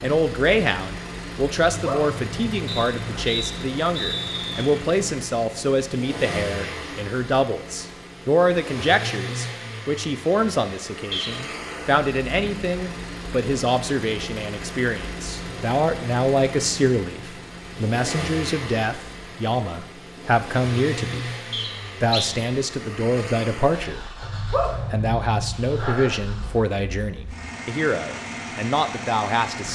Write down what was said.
An old greyhound will trust the more fatiguing part of the chase to the younger, and will place himself so as to meet the hare in her doubles. Nor are the conjectures, which he forms on this occasion, founded in anything but his observation and experience. Thou art now like a sear leaf. The messengers of death, Yama, have come near to thee. Thou standest at the door of thy departure, and thou hast no provision for thy journey. A hero, and not that thou hast